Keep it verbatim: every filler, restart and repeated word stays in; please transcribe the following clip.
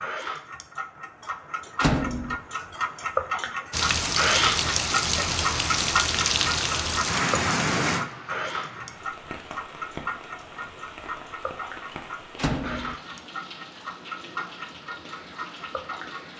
(no speech)